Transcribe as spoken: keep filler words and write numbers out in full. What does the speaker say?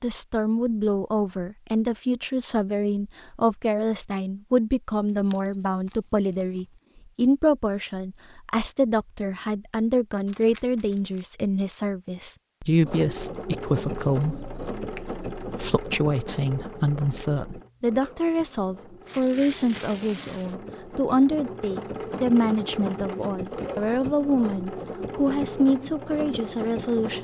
the storm would blow over and the future sovereign of Gerolstein would become the more bound to Polidori, in proportion as the doctor had undergone greater dangers in his service. Dubious, equivocal, fluctuating, and uncertain. The doctor resolved, for reasons of his own, to undertake the management of all. Aware of a woman who has made so courageous a resolution